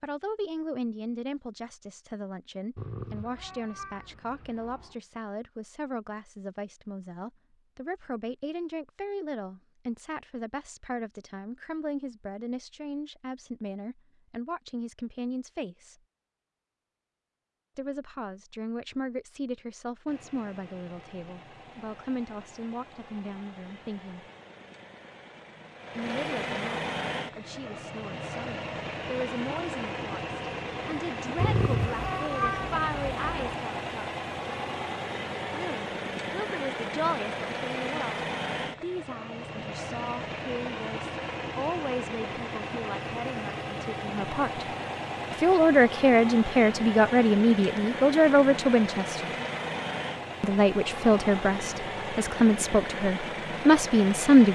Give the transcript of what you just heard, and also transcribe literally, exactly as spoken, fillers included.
But although the Anglo-Indian did ample justice to the luncheon, and washed down a spatchcock and a lobster salad with several glasses of iced Moselle, the reprobate ate and drank very little, and sat for the best part of the time crumbling his bread in a strange, absent manner, and watching his companion's face. There was a pause, during which Margaret seated herself once more by the little table, while Clement Austin walked up and down the room, thinking. In the middle of the night, and she was snoring soundly, there was a noise in the forest, and a dreadful black bull with fiery eyes galloped up. Really, Wilfred was the jolliest little thing in the world. These eyes and her soft, clear voice always made people feel like petting her and taking her part. If you'll order a carriage and pair to be got ready immediately, we'll drive over to Winchester. The light which filled her breast, as Clement spoke to her, must be in some degree